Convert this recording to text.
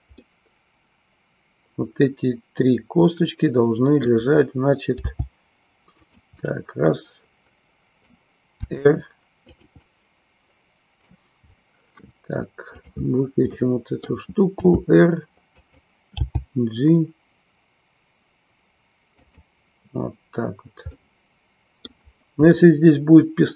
Вот эти 3 косточки должны лежать, значит, так, раз, R. Так, выключим вот эту штуку, R, G. Вот так вот. Но если здесь будет